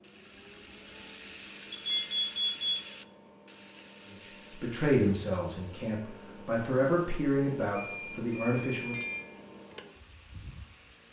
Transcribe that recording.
Betray themselves in camp by forever peering about for the artificial